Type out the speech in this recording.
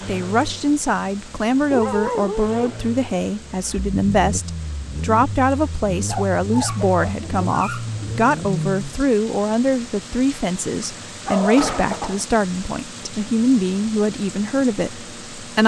They rushed inside, clambered over or burrowed through the hay, as suited them best, dropped out of a place where a loose board had come off, got over, through, or under the 3 fences, and raced back to the starting point, a human being who had even heard of it.